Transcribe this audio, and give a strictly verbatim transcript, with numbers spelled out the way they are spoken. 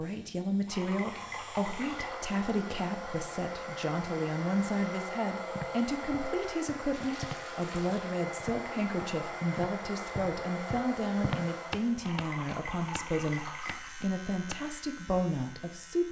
bright yellow material, a white taffety cap was set jauntily on one side of his head, and to complete his equipment, a blood-red silk handkerchief enveloped his throat and fell down in a dainty manner upon his bosom, in a fantastic bow knot of super